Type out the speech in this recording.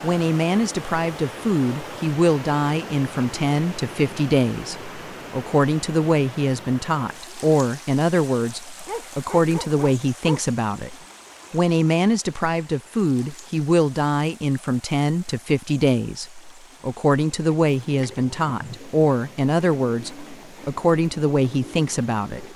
When a man is deprived of food, he will die in from 10 to 50 days, according to the way he has been taught, or, in other words, according to the way he thinks about it. When a man is deprived of food, he will die in from 10 to 50 days, according to the way he has been taught, or, in other words, according to the way he thinks about it.